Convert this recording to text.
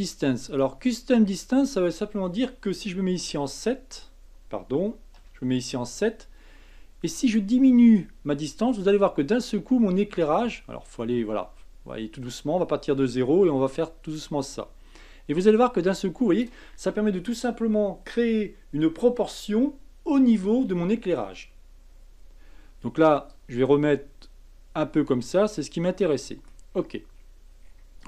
distance. Alors custom distance, ça veut simplement dire que si je me mets ici en 7, pardon, je me mets ici en 7, et si je diminue ma distance, vous allez voir que d'un seul coup mon éclairage, alors il faut aller, voilà, on va aller tout doucement, on va partir de 0 et on va faire tout doucement ça. Et vous allez voir que d'un seul coup, vous voyez, ça permet de tout simplement créer une proportion au niveau de mon éclairage. Donc là, je vais remettre un peu comme ça, c'est ce qui m'intéressait. Ok.